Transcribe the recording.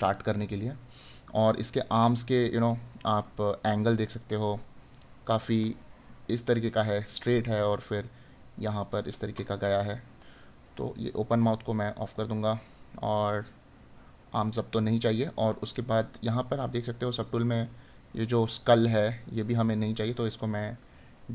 Start करने के लिए। और इसके आर्म्स के आप एंगल देख सकते हो, काफ़ी इस तरीके का है, स्ट्रेट है और फिर यहाँ पर इस तरीके का गया है। तो ये ओपन माउथ को मैं ऑफ़ कर दूँगा और आर्म्स अब तो नहीं चाहिए। और उसके बाद यहाँ पर आप देख सकते हो सब टूल में ये जो स्कल है ये भी हमें नहीं चाहिए, तो इसको मैं